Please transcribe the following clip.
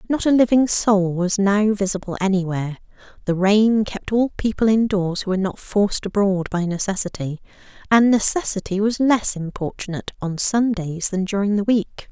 Not a living soul was now visible anywhere. The rain kept all people indoors who were not forced abroad by necessity, and necessity was less importunate on Sundays than during the week.